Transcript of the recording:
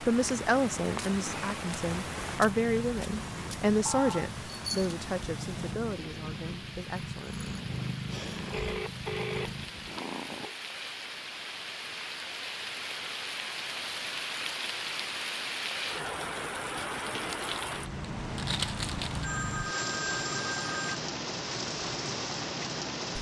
But Mrs. Ellison and Mrs. Atkinson are very women, and the sergeant, though the touch of sensibility is on him, is excellent.